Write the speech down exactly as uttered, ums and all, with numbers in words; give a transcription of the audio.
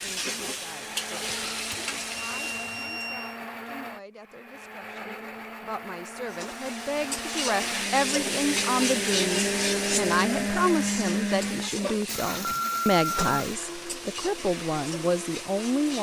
annoyed at their destruction, but my servant had begged to rest everything on the dream, and I had promised him that he should do so. Magpies. The crippled one was the only one